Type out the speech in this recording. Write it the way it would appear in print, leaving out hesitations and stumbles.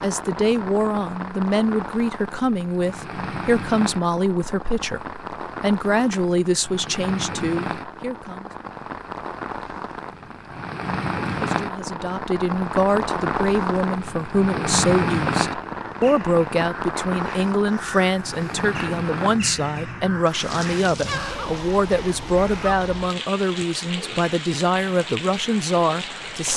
As the day wore on, the men would greet her coming with, "Here comes Molly with her pitcher." And gradually this was changed to, "Here comes." History has adopted in regard to the brave woman for whom it was so used. War broke out between England, France, and Turkey on the one side and Russia on the other, a war that was brought about, among other reasons, by the desire of the Russian Tsar to